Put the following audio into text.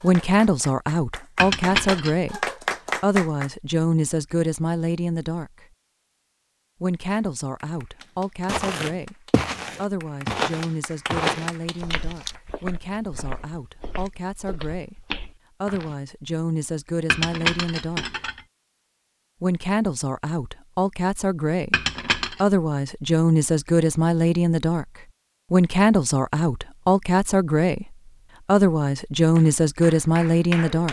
When candles are out, all cats are grey. Otherwise, Joan is as good as my lady in the dark. When candles are out, all cats are grey. Otherwise, Joan is as good as my lady in the dark. When candles are out, all cats are grey. Otherwise, Joan is as good as my lady in the dark. When candles are out, all cats are grey. Otherwise, Joan is as good as my lady in the dark. When candles are out, all cats are grey. Otherwise, Joan is as good as my lady in the dark.